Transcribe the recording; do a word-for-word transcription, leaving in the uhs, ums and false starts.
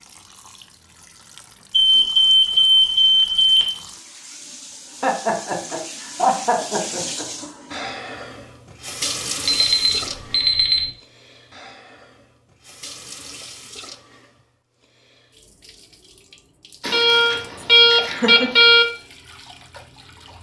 (no speech)